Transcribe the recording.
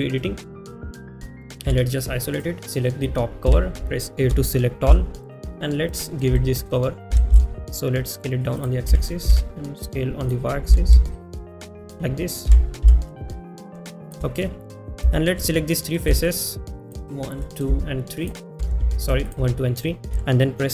editing, and let's just isolate it. Select the top cover, press A to select all, and let's give it this cover. So let's scale it down on the x-axis and scale on the y-axis like this. Okay, and let's select these three faces, 1, 2 and 3, and then press